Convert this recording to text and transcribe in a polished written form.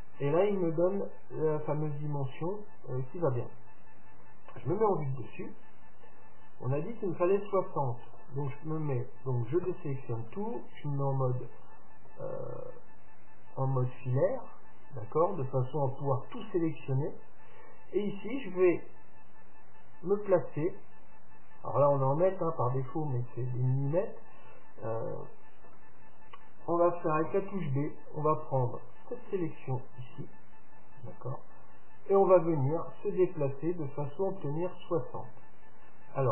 Et là, il me donne la fameuse dimension qui va bien. Je me mets en vue dessus. On a dit qu'il me fallait 60. Donc je désélectionne tout, je me mets en mode filaire, d'accord, de façon à pouvoir tout sélectionner. Et ici, je vais me placer. Alors là, on est en mètres par défaut, mais c'est des millimètres. On va faire avec la touche B, on va prendre cette sélection ici, d'accord, et on va venir se déplacer de façon à obtenir 60.